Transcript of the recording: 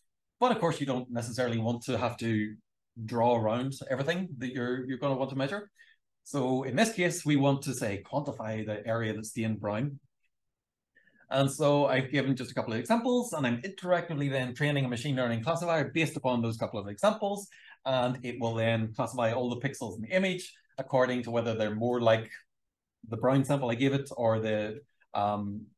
But of course, you don't necessarily want to have to draw around everything that you're going to want to measure. So in this case, we want to say quantify the area that's stained brown. And so I've given just a couple of examples, and I'm interactively then training a machine learning classifier based upon those couple of examples. And it will then classify all the pixels in the image according to whether they're more like the brown sample I gave it or the